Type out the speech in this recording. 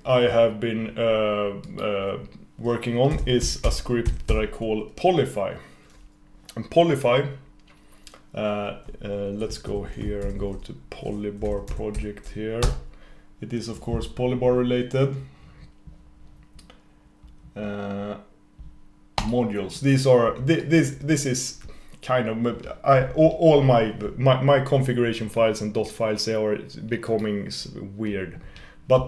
I have been working on is a script that I call Polify. And Polify, let's go here and go to Polybar project here. It is of course Polybar related. Modules. These are this is kind of all my configuration files and dot files, they are becoming weird. But